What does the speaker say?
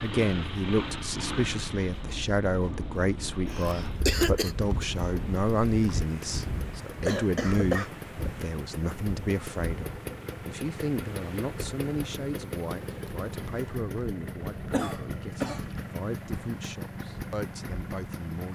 Again, he looked suspiciously at the shadow of the great sweetbriar, but the dog showed no uneasiness, so Edward knew that there was nothing to be afraid of. If you think there are not so many shades of white, try to paper a room with white paper and get it from 5 different shops. I spoke to them both in the morning.